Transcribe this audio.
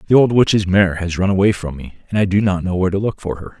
The old witch's mare has run away from me, and I do not know where to look for her.